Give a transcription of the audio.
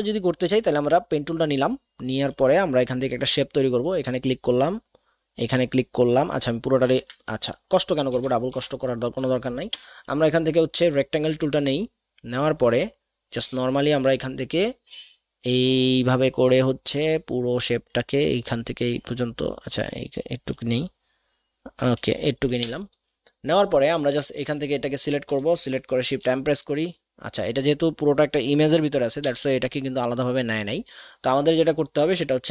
যদি করতে চাই তাহলে আমরা পেন টুলটা নিলাম, নেওয়ার পরে আমরা এখান থেকে একটা শেপ তৈরি করব। এখানে ক্লিক করলাম, এখানে ক্লিক করলাম। আচ্ছা আমি পুরোটারে, আচ্ছা কষ্ট কেন করব, ডাবল কষ্ট করার কোনো দরকার নাই। আমরা এখান থেকে হচ্ছে রেক্ট্যাঙ্গেল টুলটা নেই, নেওয়ার পরে জাস্ট নর্মালি আমরা এখান থেকে এইভাবে করে হচ্ছে পুরো শেপটাকে এইখান থেকে এই পর্যন্ত, আচ্ছা একটুকু নেই, ওকে একটুকু নিলাম। নেওয়ার পরে আমরা জাস্ট এখান থেকে এটাকে সিলেক্ট করব, সিলেক্ট করে শিফট এম প্রেস করি। আচ্ছা এটা যেহেতু পুরোটা একটা ইমেজের ভিতরে আছে, দ্যাটস ওয়াই এটাকে কিন্তু আলাদাভাবে নেয় নাই। তো আমাদের যেটা করতে হবে সেটা হচ্ছে